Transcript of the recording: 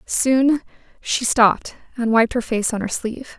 Soon, she stopped and wiped her face on her sleeve.